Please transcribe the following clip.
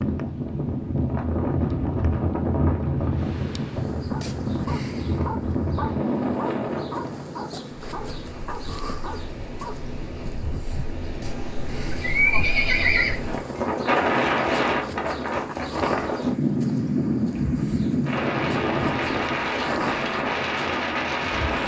(no speech)